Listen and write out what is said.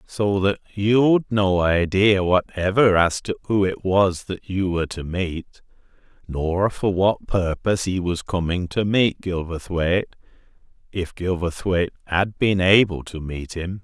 so that you'd no idea whatever as to who it was that you were to meet, nor for what purpose he was coming to meet Gilverthwaite, if Gilverthwaite had been able to meet him.